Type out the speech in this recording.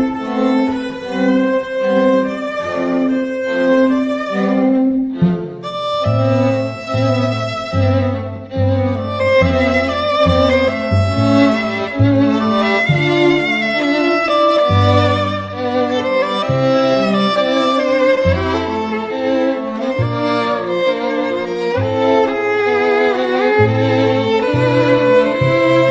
(no speech)